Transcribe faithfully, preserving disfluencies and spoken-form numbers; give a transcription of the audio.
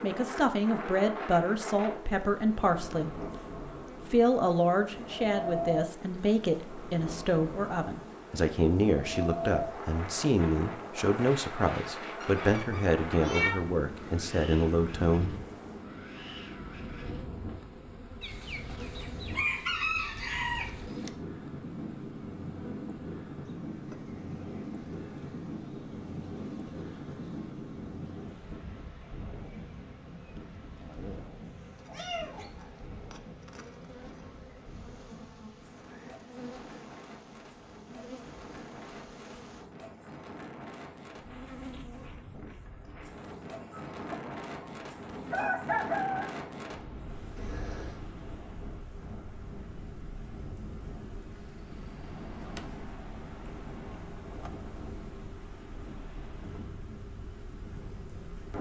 Make a stuffing of bread, butter, salt, pepper, and parsley. Fill a large shad with this and bake it in a stove or oven. As I came near, she looked up, and seeing me, showed no surprise, but bent her head again over her work and said in a low tone,